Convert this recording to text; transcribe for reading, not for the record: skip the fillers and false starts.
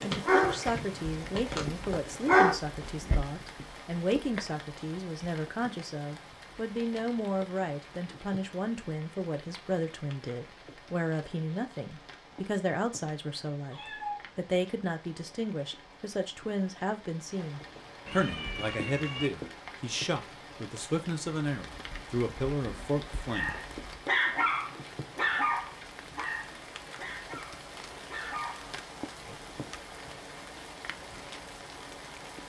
Before Socrates waking for what sleeping Socrates thought, and waking Socrates was never conscious of, would be no more of right than to punish one twin for what his brother twin did, whereof he knew nothing, because their outsides were so like, that they could not be distinguished, for such twins have been seen. Turning like a headed deer, he shot with the swiftness of an arrow through a pillar of forked flame.